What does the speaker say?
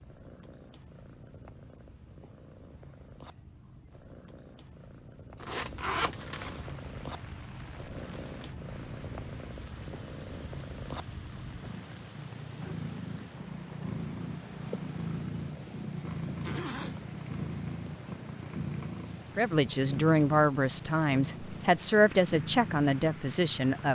Privileges during barbarous times had served as a check on the deposition of